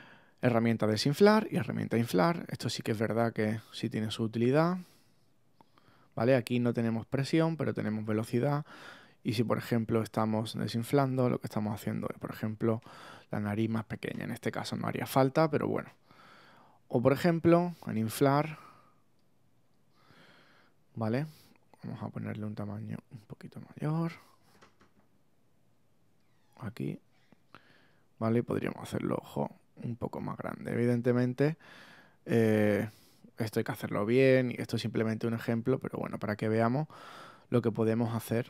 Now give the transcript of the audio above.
Herramienta desinflar y herramienta inflar. Esto sí que es verdad que sí tiene su utilidad. ¿Vale? Aquí no tenemos presión, pero tenemos velocidad. Y si, por ejemplo, estamos desinflando, lo que estamos haciendo es, por ejemplo, la nariz más pequeña. En este caso no haría falta, pero bueno. O, por ejemplo, en inflar, ¿vale? Vamos a ponerle un tamaño un poquito mayor. Aquí. ¿Vale? Y podríamos hacerlo, ojo, un poco más grande. Evidentemente, esto hay que hacerlo bien y esto es simplemente un ejemplo, pero bueno, para que veamos lo que podemos hacer